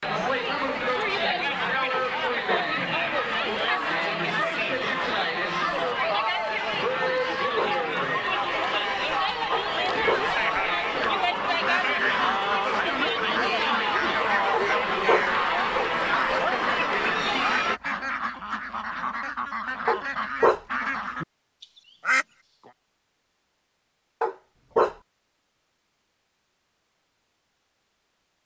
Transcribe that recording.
(no speech)